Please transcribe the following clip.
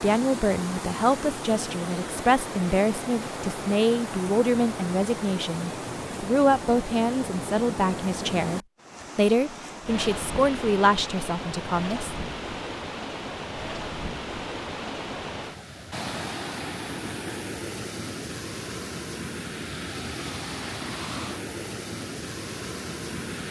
Daniel Burton, with a helpless gesture that expressed embarrassment, dismay, bewilderment, and resignation, threw up both hands and settled back in his chair. Later, when she had scornfully lashed herself into calmness,